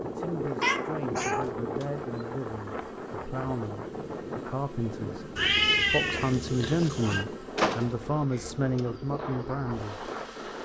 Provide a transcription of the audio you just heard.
To his strength was the dead and living, the ploughmen, the carpenters, the fox-hunting gentlemen, and the farmers smelling of mutton brandy.